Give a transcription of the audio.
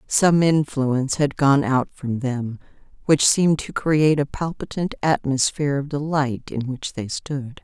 Some influence had gone out from them, which seemed to create a palpitant atmosphere of delight in which they stood.